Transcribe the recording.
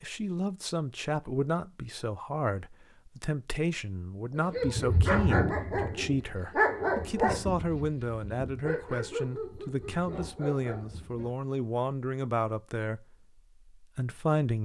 If she loved some chap, it would not be so hard. The temptation would not be so keen to cheat her. Kitty sought her window and added her question to the countless millions forlornly wandering about up there, and finding